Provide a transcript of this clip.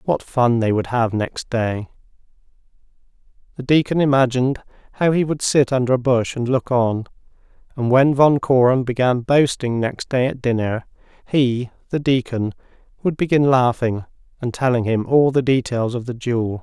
What fun they would have next day! The deacon imagined how he would sit under a bush and look on, and when Von Koren began boasting next day at dinner, he, the deacon, would begin laughing and telling him all the details of the duel.